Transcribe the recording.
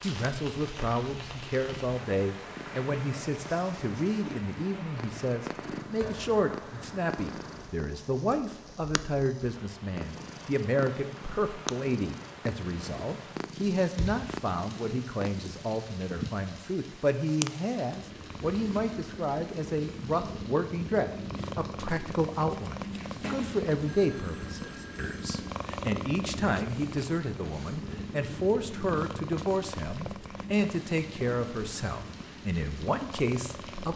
He wrestles with problems he cares all day, and when he sits down to read in the evening, he says, "Make it short and snappy." There is the wife of the tired businessman, the American perfect lady. As a result, he has not found what he claims is ultimate or final truth, but he has what he might describe as a rough working draft, a practical outline, good for everyday purposes. And each time he deserted the woman and forced her to divorce him and to take care of herself. And in one case, a